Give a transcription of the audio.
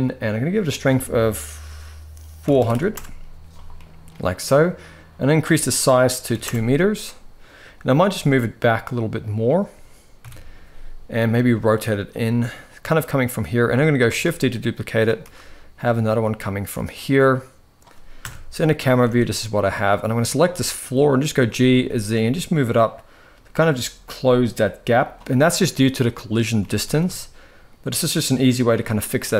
And I'm going to give it a strength of 400, like so, and increase the size to 2 meters. And I might just move it back a little bit more and maybe rotate it in, kind of coming from here. And I'm going to go Shift D to duplicate it, have another one coming from here. So in a camera view, this is what I have. And I'm going to select this floor and just go G, Z, and just move it up to kind of just close that gap. And that's just due to the collision distance. But this is just an easy way to kind of fix that